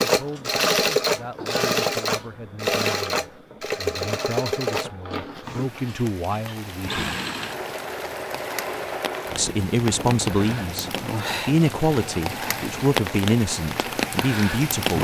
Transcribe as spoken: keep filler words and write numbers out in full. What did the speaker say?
told that lady the lover had made away, and when he fell her dismay, broke into wild weeping. In irresponsible ease, the inequality, which would have been innocent and even beautiful